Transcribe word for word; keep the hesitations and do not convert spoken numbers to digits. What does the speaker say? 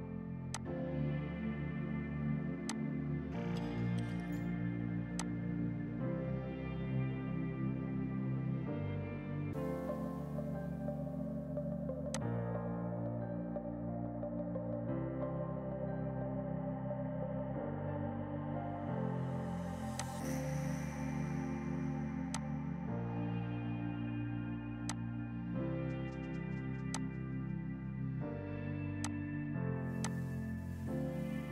(no speech)